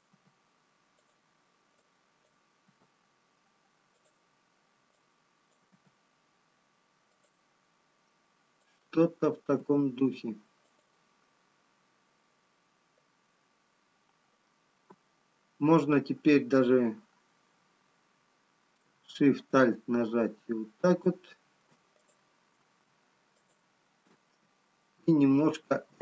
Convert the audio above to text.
Что-то в таком духе. Можно теперь даже Shift-Alt нажать и вот так вот. И немножко